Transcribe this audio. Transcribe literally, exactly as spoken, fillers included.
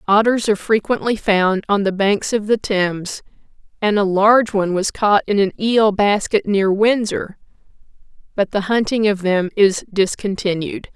Otters are frequently found on the banks of the Thames, and a large one was caught in an eel basket near Windsor, but the hunting of them is discontinued.